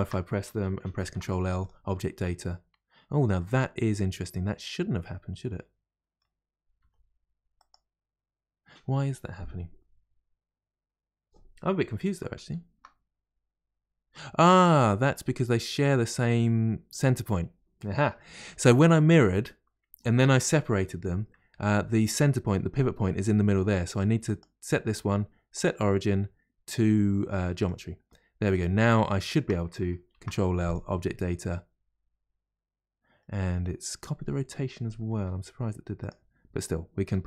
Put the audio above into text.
If I press them and press Control L, object data. Oh, now that is interesting. That shouldn't have happened, should it? Why is that happening? I'm a bit confused though, actually. Ah, that's because they share the same center point. Aha. So when I mirrored and then I separated them, the center point, the pivot point is in the middle there. So I need to set this one, set origin to geometry. There we go. Now I should be able to Control L, object data. And it's copied the rotation as well. I'm surprised it did that. But still, we can